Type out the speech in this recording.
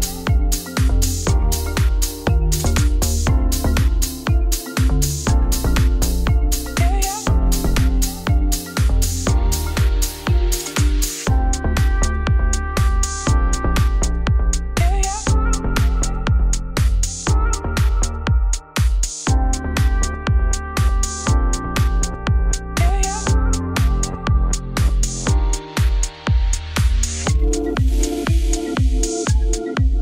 (no speech)